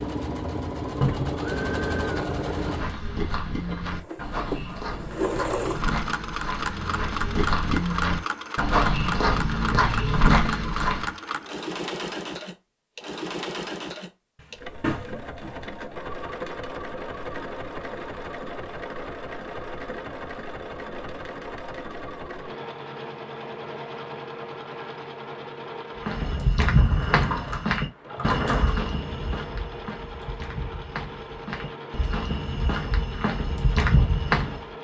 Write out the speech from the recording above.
(no speech)